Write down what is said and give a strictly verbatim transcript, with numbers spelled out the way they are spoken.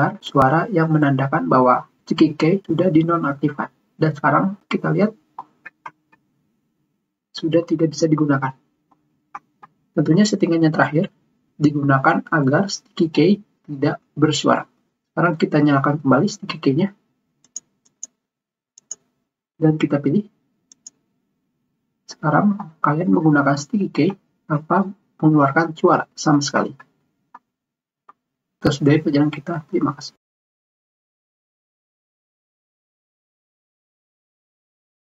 suara yang menandakan bahwa cekike sudah dinonaktifkan. Dan sekarang kita lihat sudah tidak bisa digunakan. Tentunya settingan yang terakhir digunakan agar sticky key tidak bersuara. Sekarang kita nyalakan kembali sticky key-nya dan kita pilih. Sekarang kalian menggunakan sticky key tanpa mengeluarkan suara sama sekali. Kita sudahi pelajaran kita. Terima kasih.